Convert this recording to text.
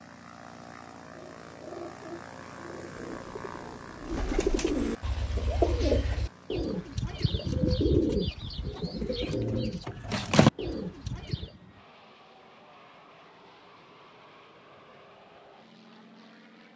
(no speech)